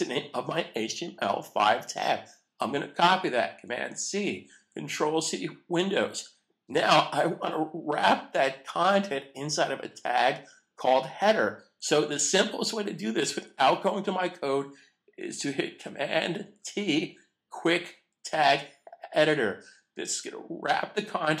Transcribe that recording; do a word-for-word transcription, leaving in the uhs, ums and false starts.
the name of my H T M L five tab. I'm going to copy that, Command C, Control C, Windows. Now I want to wrap that content inside of a tag called header. So the simplest way to do this without going to my code is to hit Command T, Quick Tag Editor. This is going to wrap the content